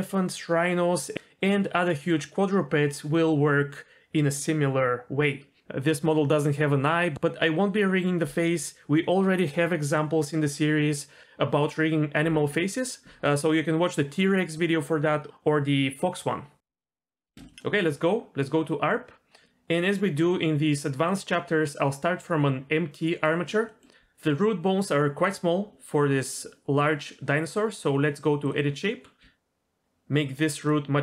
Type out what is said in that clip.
elephants, rhinos, and other huge quadrupeds will work in a similar way. This model doesn't have an eye, but I won't be rigging the face. We already have examples in the series about rigging animal faces, so you can watch the T-Rex video for that or the fox one. Okay, let's go to ARP. And as we do in these advanced chapters, I'll start from an empty armature. The root bones are quite small for this large dinosaur, so let's go to Edit Shape. Make this root much